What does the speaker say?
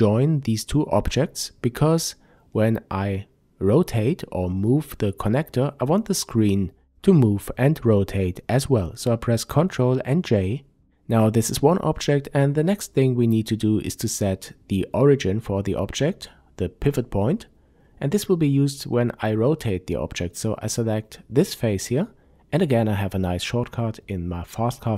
join these two objects because when I rotate or move the connector, I want the screen to move and rotate as well. So I press Ctrl and J. Now this is one object, and the next thing we need to do is to set the origin for the object, the pivot point, and this will be used when I rotate the object. So I select this face here, and again I have a nice shortcut in my FastCar